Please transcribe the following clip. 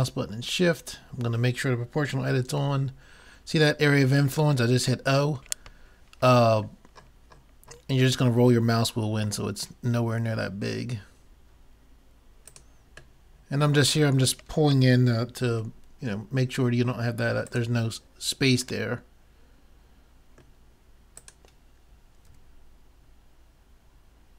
mouse button and shift. I'm going to make sure the proportional edit's on. See that area of influence? I just hit O. And you're just going to roll your mouse wheel in so it's nowhere near that big. And I'm just pulling in to make sure you don't have that, there's no space there.